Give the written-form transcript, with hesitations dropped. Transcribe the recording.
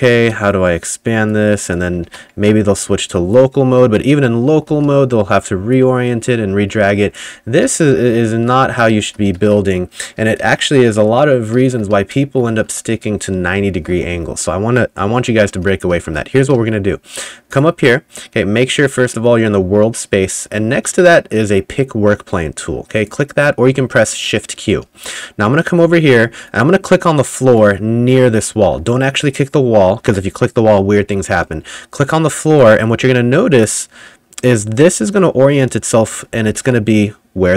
okay, how do I expand this? And then maybe they'll switch to local mode, but even in local mode, they'll have to reorient it and redrag it. This is not how you should be building, and it actually is a lot of reasons why people end up sticking to 90-degree angles. So I want you guys to break away from that. Here's what we're going to do. Come up here, okay, make sure first of all you're in the world space, and next to that is a pick work plane tool. Okay, click that, or you can press Shift Q. Now I'm going to come over here and I'm going to click on the floor near this wall. Don't actually click the wall, because if you click the wall, weird things happen. Click on the floor, and what you're going to notice is this is going to orient itself, and it's going to be where